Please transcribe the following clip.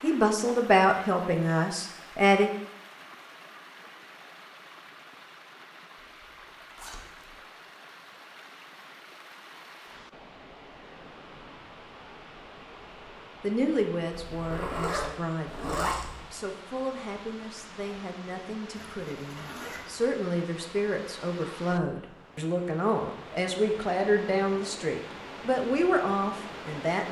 He bustled about helping us, adding, The newlyweds were, as the bride thought, so full of happiness they had nothing to put it in. Certainly their spirits overflowed, looking on as we clattered down the street. But we were off, and that